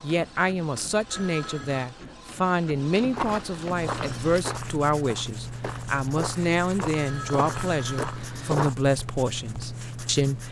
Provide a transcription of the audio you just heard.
Yet I am of such nature that, find in many parts of life adverse to our wishes, I must now and then draw pleasure from the blessed portions.